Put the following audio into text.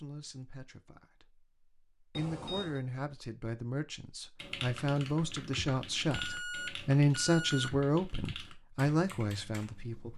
motionless and petrified. In the quarter inhabited by the merchants, I found most of the shops shut, and in such as were open, I likewise found the people